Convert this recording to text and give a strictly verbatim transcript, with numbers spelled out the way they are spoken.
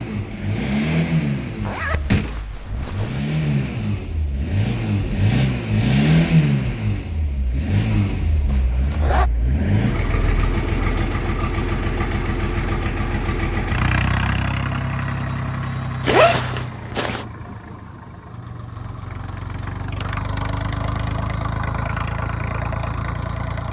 (no speech)